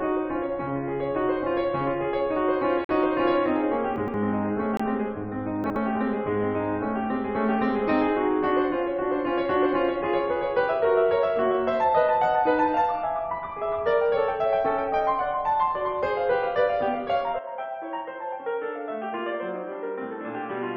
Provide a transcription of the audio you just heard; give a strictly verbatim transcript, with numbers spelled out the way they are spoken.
(no speech)